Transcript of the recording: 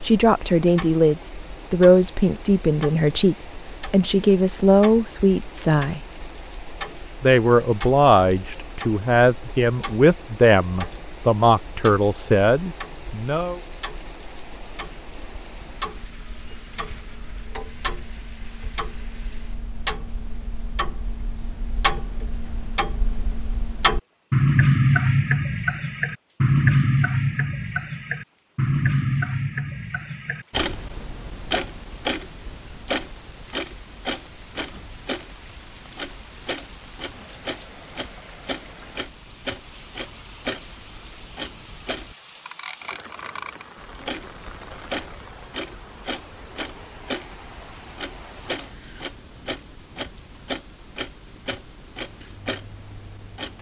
She dropped her dainty lids, the rose pink deepened in her cheeks, and she gave a slow, sweet sigh. They were obliged to have him with them, the Mock Turtle said. No.